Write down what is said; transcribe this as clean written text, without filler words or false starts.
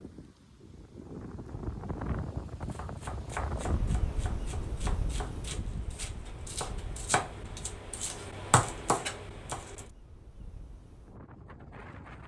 (no speech)